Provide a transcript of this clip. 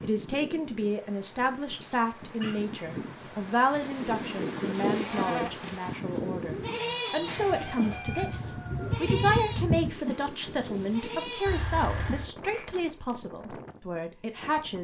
It is taken to be an established fact in nature, a valid induction in man's knowledge of natural order. And so it comes to this. We desire to make for the Dutch settlement of Curaçao as straightly as possible. It hatches